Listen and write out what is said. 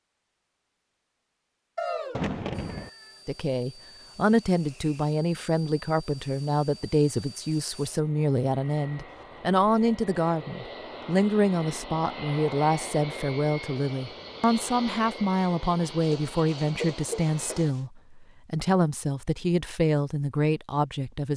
Decay, unattended to by any friendly carpenter now that the days of its use were so nearly at an end, and on into the garden, lingering on the spot where he had last said farewell to Lily, on some half-mile upon his way before he ventured to stand still and tell himself that he had failed in the great object of his